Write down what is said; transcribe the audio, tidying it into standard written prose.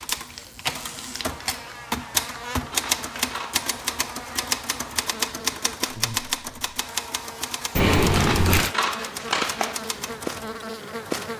(no speech)